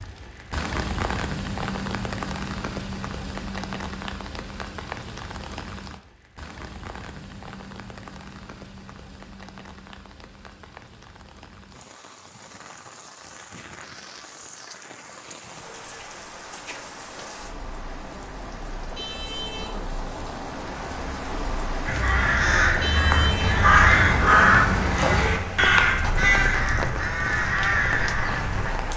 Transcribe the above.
(no speech)